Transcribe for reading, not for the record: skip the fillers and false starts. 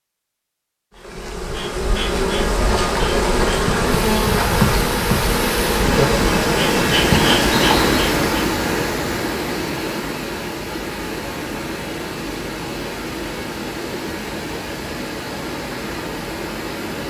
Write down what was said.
(no speech)